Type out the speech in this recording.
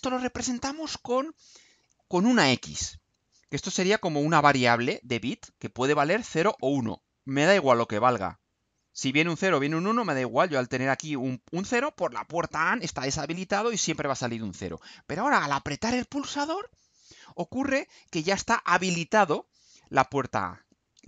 esto lo representamos con una X. Que esto sería como una variable de bit que puede valer 0 o 1. Me da igual lo que valga. Si viene un 0 o viene un 1, me da igual. Yo al tener aquí un 0, por la puerta AND está deshabilitado y siempre va a salir un 0. Pero ahora, al apretar el pulsador, ocurre que ya está habilitado la puerta A.